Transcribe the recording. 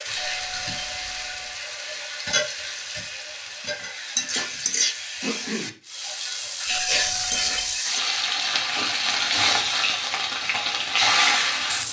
(no speech)